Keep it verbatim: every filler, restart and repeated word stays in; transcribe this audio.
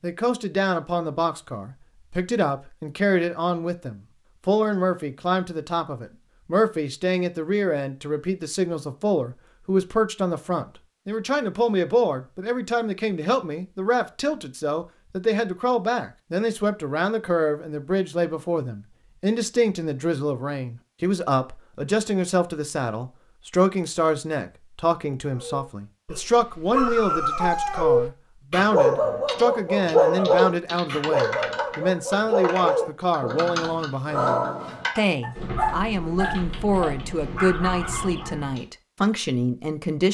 They coasted down upon the boxcar, picked it up, and carried it on with them. Fuller and Murphy climbed to the top of it, Murphy staying at the rear end to repeat the signals of Fuller, who was perched on the front. They were trying to pull me aboard, but every time they came to help me, the raft tilted so that they had to crawl back. Then they swept around the curve, and the bridge lay before them, indistinct in the drizzle of rain. She was up, adjusting herself to the saddle, stroking Star's neck, talking to him softly. It struck one wheel of the detached car, bounded, struck again, and then bounded out of the way. The men silently watched the car rolling along behind them. Hey, I am looking forward to a good night's sleep tonight. Functioning and conditioning